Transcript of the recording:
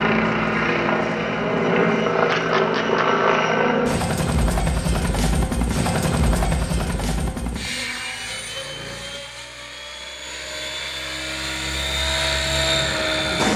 (no speech)